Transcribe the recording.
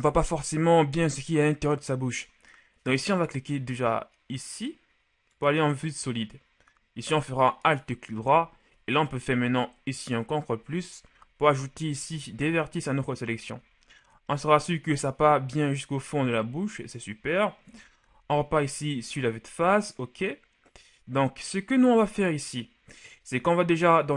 on voit pas forcément bien ce qu'il y a à l'intérieur de sa bouche. Donc ici, on va cliquer déjà ici pour aller en vue solide. Ici, on fera Alt clic droit. Et là, on peut faire maintenant ici un CTRL plus pour ajouter ici des vertices à notre sélection. On sera sûr que ça part bien jusqu'au fond de la bouche. C'est super. On repart ici sur la vue de face. OK. Donc, ce que nous, on va faire ici, c'est qu'on va déjà dans